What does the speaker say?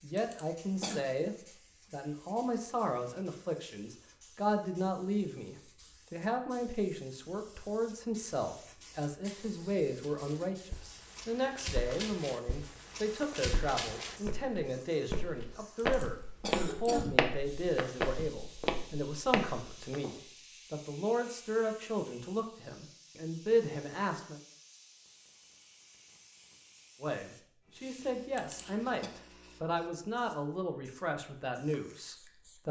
Yet I can say that in all my sorrows and afflictions, God did not leave me. To have my impatience work towards himself, as if his ways were unrighteous. The next day in the morning they took their travels, intending a day's journey up the river, and told me they did as they were able. And it was some comfort to me, that the Lord stirred up children to look to him, and bid him ask my way. She said yes, I might; but I was not a little refreshed with that news.